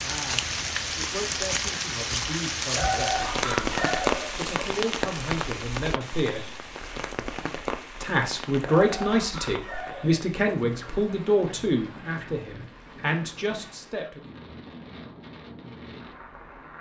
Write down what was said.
It was their teaching of these constellated cities, that if all come hunting and never fear, task with great nicety. Mr. Kenwigs pulled the door to after him, and just stepped